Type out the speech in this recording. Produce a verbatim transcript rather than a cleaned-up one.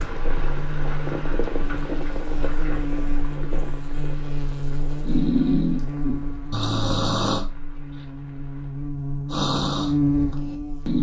(no speech)